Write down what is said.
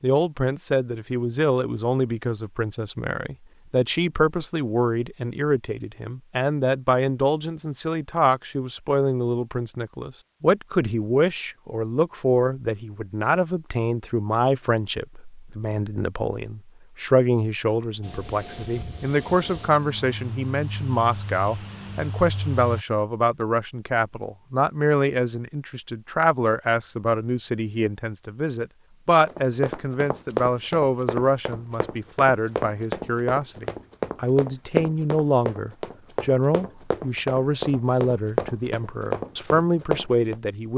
The old prince said that if he was ill, it was only because of Princess Mary, that she purposely worried and irritated him, and that by indulgence and silly talk she was spoiling the little Prince Nicholas. What could he wish or look for that he would not have obtained through my friendship? Demanded Napoleon, shrugging his shoulders in perplexity. In the course of conversation he mentioned Moscow and questioned Balashov about the Russian capital, not merely as an interested traveler asks about a new city he intends to visit, but as if convinced that Balashov, as a Russian, must be flattered by his curiosity. I will detain you no longer. General, you shall receive my letter to the Emperor. I was firmly persuaded that he would